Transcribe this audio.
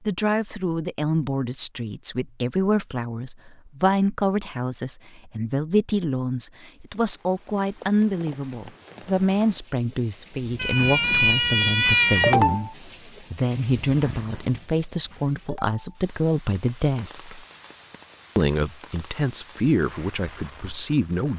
The drive through the elm-bordered streets with everywhere flowers, vine-covered houses, and velvety lawns, it was all quite unbelievable. The man sprang to his feet and walked twice the length of the room. Then he turned about and faced the scornful eyes of the girl by the desk. A feeling of intense fear for which I could perceive no